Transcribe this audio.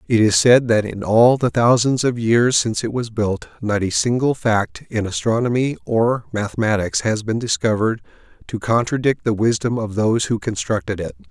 It is said that in all the thousands of years since it was built, not a single fact in astronomy or mathematics has been discovered to contradict the wisdom of those who constructed it.